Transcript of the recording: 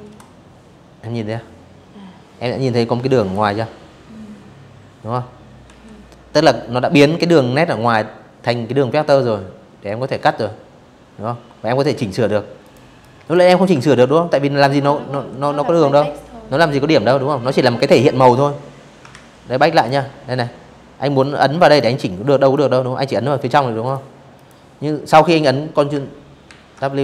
Em nhìn thấy không? Em đã nhìn thấy có một cái đường ở ngoài chưa? Đúng không? Tức là nó đã biến cái đường nét ở ngoài thành cái đường vector rồi, để em có thể cắt rồi, đúng không? Và em có thể chỉnh sửa được. Lúc nãy em không chỉnh sửa được đúng không? Tại vì làm gì nó có đường đâu, nó làm gì có điểm đâu đúng không? Nó chỉ là một cái thể hiện màu thôi. Đấy, back lại nha. Đây này, anh muốn ấn vào đây để anh chỉnh cũng được đâu, đúng không? Anh chỉ ấn vào phía trong rồi đúng không? Nhưng sau khi anh ấn con W